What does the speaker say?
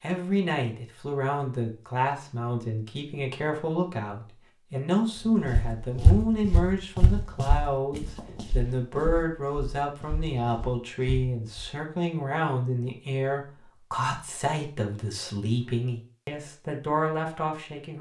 Every night it flew round the glass mountain, keeping a careful lookout. And no sooner had the moon emerged from the clouds than the bird rose up from the apple tree and, circling round in the air, caught sight of the sleeping. Yes, the door left off shaking